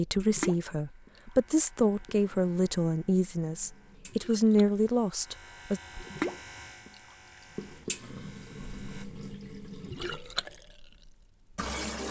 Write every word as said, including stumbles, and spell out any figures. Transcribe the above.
to receive her, but this thought gave her little uneasiness. It was nearly lost. A